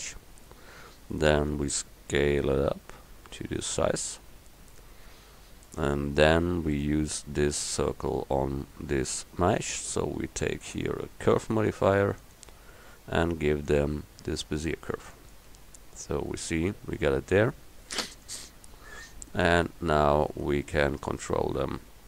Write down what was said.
image. Then we scale it up to this size, and then we use this circle on this mesh. So we take here a curve modifier and give them this Bezier curve. So we see we got it there, and now we can control them